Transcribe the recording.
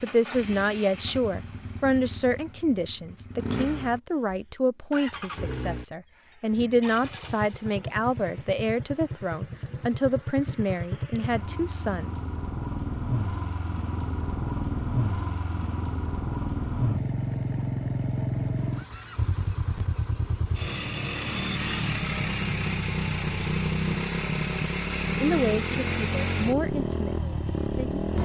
But this was not yet sure, for under certain conditions the king had the right to appoint his successor, and he did not decide to make Albert the heir to the throne until the prince married and had 2 sons. In the ways of the people more intimately than he